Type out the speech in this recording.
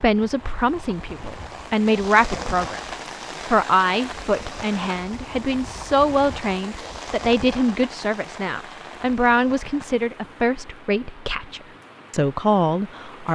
Ben was a promising pupil and made rapid progress. Her eye, foot, and hand had been so well trained that they did him good service now, and Brown was considered a first-rate catcher. So-called